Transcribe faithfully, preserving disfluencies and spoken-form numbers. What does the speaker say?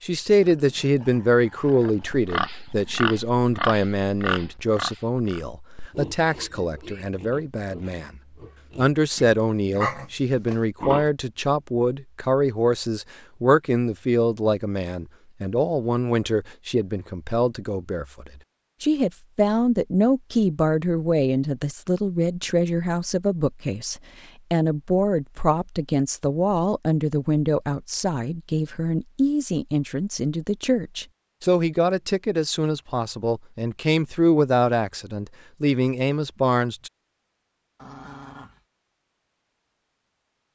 She stated that she had been very cruelly treated, that she was owned by a man named Joseph O'Neill, a tax collector and a very bad man. Under said O'Neill, she had been required to chop wood, curry horses, work in the field like a man, and all one winter she had been compelled to go barefooted. She had found that no key barred her way into this little red treasure house of a bookcase, and a board propped against the wall under the window outside gave her an easy entrance into the church. So he got a ticket as soon as possible and came through without accident, leaving Amos Barnes to